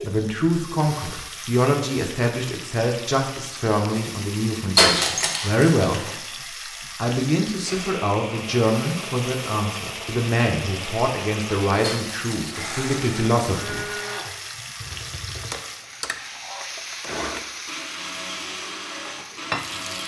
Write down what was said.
But when truth conquered, theology established itself just as firmly on the new foundation. Very well. I begin to cipher out the German for that answer, to the man who fought against the rising truth of physical philosophy.